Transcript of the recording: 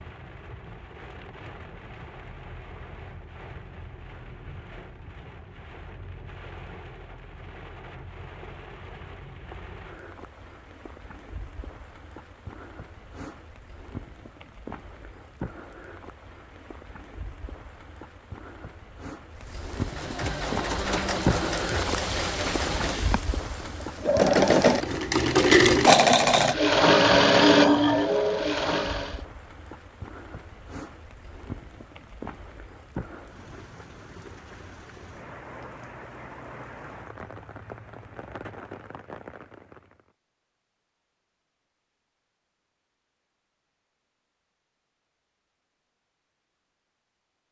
(no speech)